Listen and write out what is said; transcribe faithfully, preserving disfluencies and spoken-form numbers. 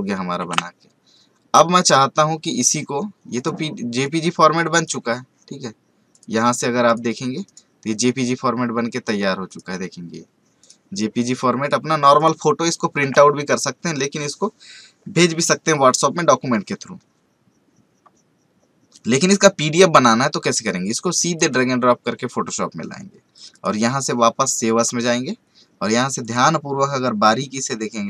हो गया हमारा बना के। अब मैं चाहता हूं कि इसी को, ये तो जेपीजी फॉर्मेट बन चुका है, ठीक है, यहाँ से अगर आप देखेंगे तो ये जेपीजी फॉर्मेट बन के तैयार हो चुका है। देखेंगे जेपीजी फॉर्मेट, अपना नॉर्मल फोटो इसको प्रिंट आउट भी कर सकते हैं, लेकिन इसको भेज भी सकते हैं व्हाट्सएप में डॉक्यूमेंट के थ्रू। लेकिन इसका पीडीएफ बनाना है तो कैसे करेंगे, इसको सीधे ड्रैग एंड ड्रॉप करके फोटोशॉप में लाएंगे और यहाँ से वापस सेव एज़ में जाएंगे और यहाँ से ध्यानपूर्वक अगर बारीकी से देखेंगे